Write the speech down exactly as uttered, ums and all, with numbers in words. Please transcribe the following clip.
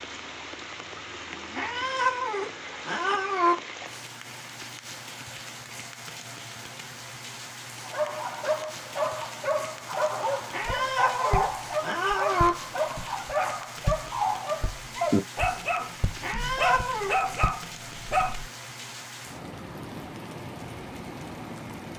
(no speech)